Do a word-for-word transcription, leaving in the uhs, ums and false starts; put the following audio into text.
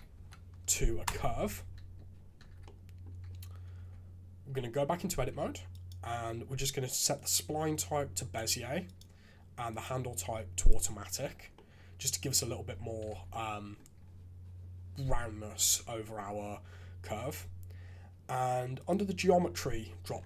to a curve. We're going to go back into edit mode, and we're just going to set the spline type to Bezier and the handle type to automatic, just to give us a little bit more um, roundness over our curve. And under the geometry drop